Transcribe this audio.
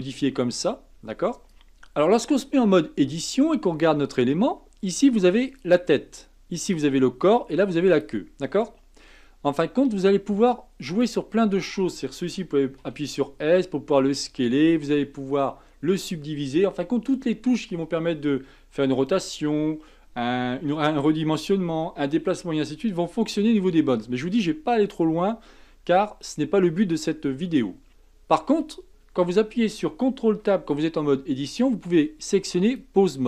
modifier comme ça, d'accord? Alors lorsqu'on se met en mode édition et qu'on regarde notre élément, ici vous avez la tête, ici vous avez le corps et là vous avez la queue, d'accord? En fin de compte, vous allez pouvoir jouer sur plein de choses. C'est-à-dire celui-ci, vous pouvez appuyer sur S pour pouvoir le scaler, vous allez pouvoir le subdiviser. En fin de compte, toutes les touches qui vont permettre de faire une rotation, un redimensionnement, un déplacement et ainsi de suite vont fonctionner au niveau des buttons. Mais je vous dis, je ne vais pas aller trop loin car ce n'est pas le but de cette vidéo. Par contre, quand vous appuyez sur CTRL-Tab, quand vous êtes en mode édition, vous pouvez sélectionner Pause Mode.